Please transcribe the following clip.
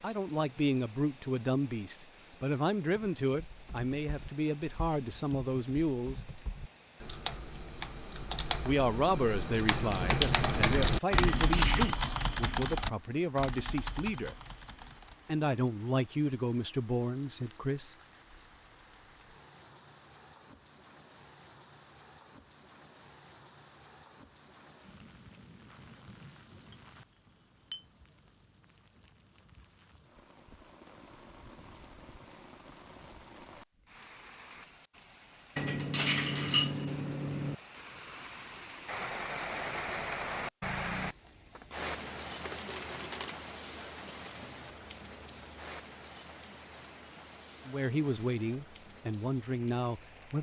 I don't like being a brute to a dumb beast, but if I'm driven to it, I may have to be a bit hard to some of those mules. We are robbers, they replied, and we're fighting for these boots, which were the property of our deceased leader. And I don't like you to go, Mr. Bourne, said Chris. Where he was waiting, and wondering now